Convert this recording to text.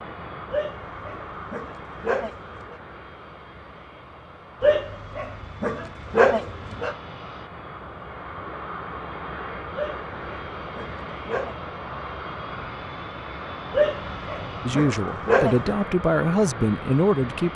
As usual, and adopted by her husband in order to keep